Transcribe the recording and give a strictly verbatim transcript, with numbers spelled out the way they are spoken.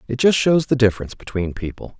It just shows the difference between people.